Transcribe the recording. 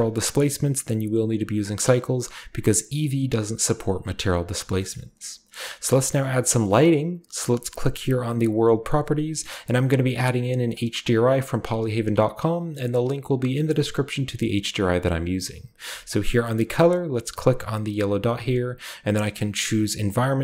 displacements, then you will need to be using cycles because Eevee doesn't support material displacements. So let's now add some lighting. So let's click here on the world properties, and I'm going to be adding in an HDRI from polyhaven.com, and the link will be in the description to the HDRI that I'm using. So here on the color, let's click on the yellow dot here, and then I can choose environment